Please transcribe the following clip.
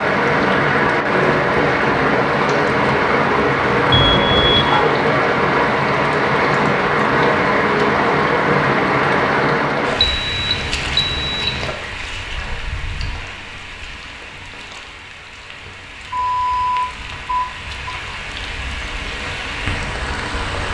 (no speech)